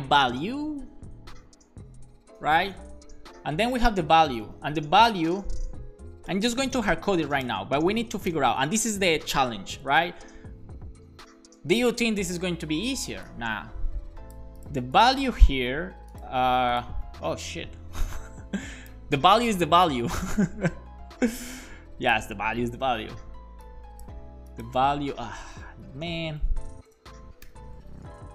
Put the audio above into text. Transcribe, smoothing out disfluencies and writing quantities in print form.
value, right? And then we have the value, and the value, I'm just going to hardcode it right now, but we need to figure out, and this is the challenge, right? Do you think this is going to be easier? Nah. The value here, oh shit. The value is the value. Yes, the value is the value. The value, man.